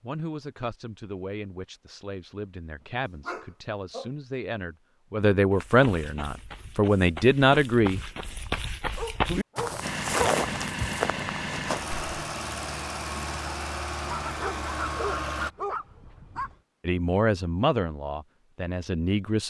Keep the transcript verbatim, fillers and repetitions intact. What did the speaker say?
One who was accustomed to the way in which the slaves lived in their cabins could tell as soon as they entered whether they were friendly or not, for when they did not agree, more as a mother-in-law than as a negress